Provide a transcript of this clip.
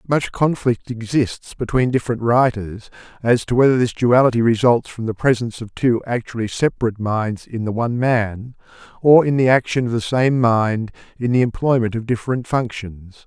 Much conflict exists between different writers as to whether this duality results from the presence of two actually separate minds in the one man, or in the action of the same mind in the employment of different functions.